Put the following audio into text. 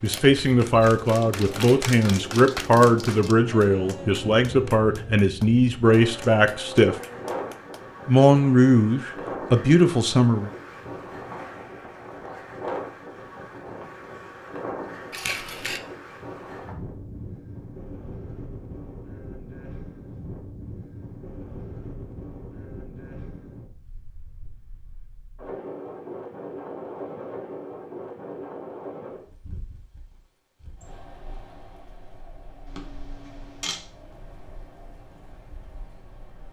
He's facing the fire cloud with both hands gripped hard to the bridge rail, his legs apart and his knees braced back stiff. Montrouge, a beautiful summer.